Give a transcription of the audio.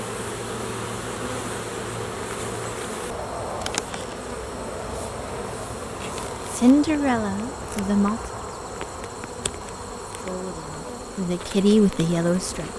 Cinderella the moth, the kitty with the yellow stripe.